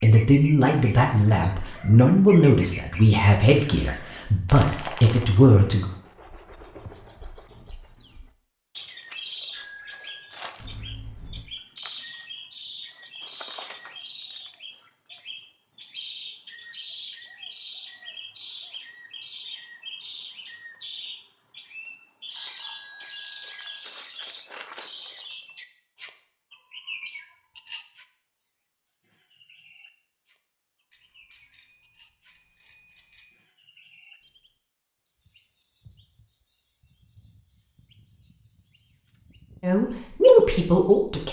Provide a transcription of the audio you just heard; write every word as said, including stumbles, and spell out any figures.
In the dim light of that lamp, none will notice that we have headgear. But if it were to... No, new people ought to